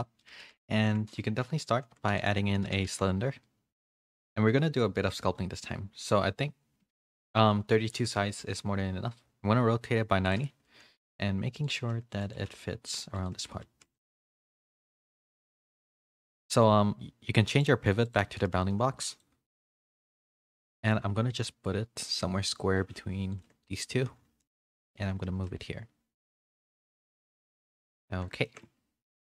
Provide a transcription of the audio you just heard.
And you can definitely start by adding in a cylinder. And we're going to do a bit of sculpting this time. So I think 32 sides is more than enough. I'm going to rotate it by 90 and making sure that it fits around this part. So you can change your pivot back to the bounding box. And I'm going to just put it somewhere square between these two. And I'm going to move it here. Okay.